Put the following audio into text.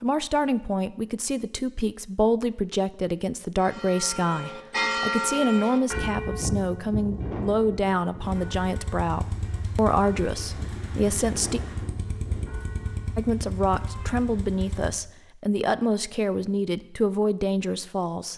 From our starting point, we could see the two peaks boldly projected against the dark gray sky. I could see an enormous cap of snow coming low down upon the giant's brow. More arduous, the ascent steep. Fragments of rocks trembled beneath us, and the utmost care was needed to avoid dangerous falls.